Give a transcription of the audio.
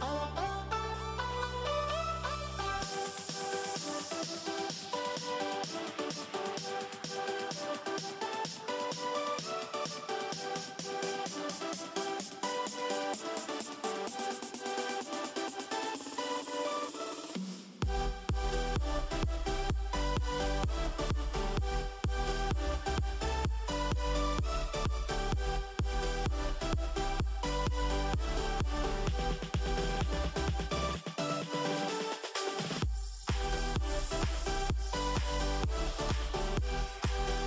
(no speech)